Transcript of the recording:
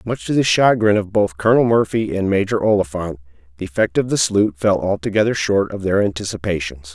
Much to the chagrin of both Colonel Murphy and Major Oliphant, the effect of the salute fell altogether short of their anticipations.